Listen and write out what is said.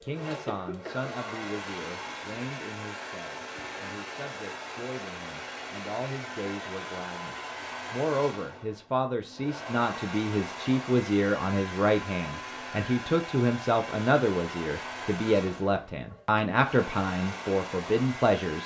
King Hassan, son of the Wazir, reigned in his stead, and his subjects joyed in him, and all his days were gladness. Moreover, his father ceased not to be his chief Wazir on his right hand, and he took to himself another Wazir to be at his left hand. Pine after pine for forbidden pleasures,